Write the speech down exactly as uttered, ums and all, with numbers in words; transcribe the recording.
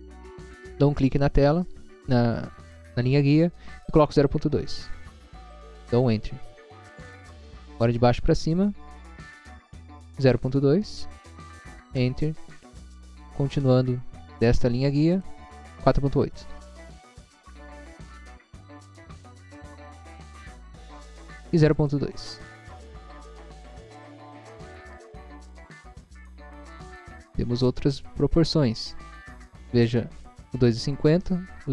Dou um clique na tela, na, na linha guia, e coloco zero ponto dois. Dou um Enter. Agora de baixo para cima, zero ponto dois, Enter, continuando desta linha guia, quatro ponto oito. E zero ponto dois. Temos outras proporções. Veja o dois e cinquenta,